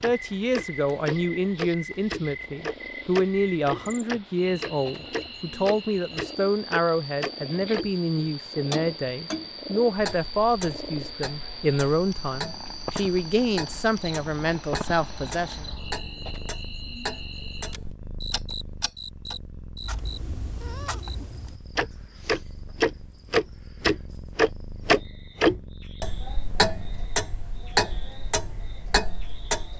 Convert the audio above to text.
30 years ago, I knew Indians intimately, who were nearly 100 years old, who told me that the stone arrowhead had never been in use in their day, nor had their fathers used them in their own time. She regained something of her mental self-possession.